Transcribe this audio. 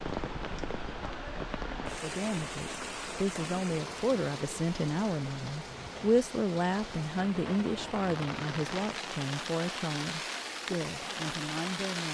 For damages, this is only a quarter of a cent an hour now. Whistler laughed and hung the English farthing on his watch chain for a charm. Good, and to mind their